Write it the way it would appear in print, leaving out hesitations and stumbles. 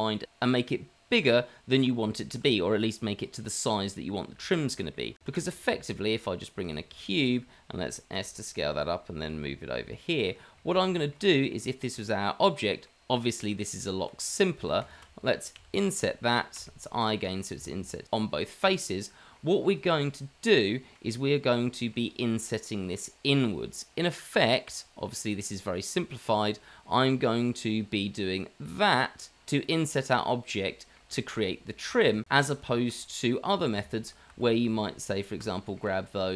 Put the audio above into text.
and make it bigger than you want it to be, or at least make it to the size that you want the trim's going to be. Because effectively, if I just bring in a cube, and let's S to scale that up and then move it over here, what I'm going to do is, if this was our object, obviously this is a lot simpler. Let's inset that. That's I again, so it's inset on both faces. What we're going to do is we're going to be insetting this inwards. In effect, obviously this is very simplified, I'm going to be doing that to inset our object to create the trim, as opposed to other methods where you might say, for example, grab those